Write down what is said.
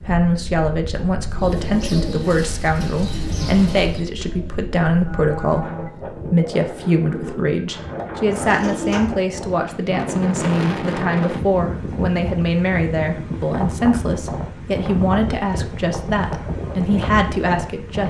Pan Rusyalovich at once called attention to the word scoundrel and begged that it should be put down in the protocol. Mitya fumed with rage. She had sat in the same place to watch the dancing and singing the time before, when they had made merry there, and senseless, yet he wanted to ask just that, and he had to ask it just